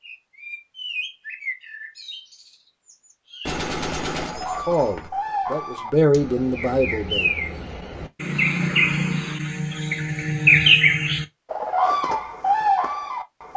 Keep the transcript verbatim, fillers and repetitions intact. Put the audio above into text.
Paul, what was buried in the Bible Belt?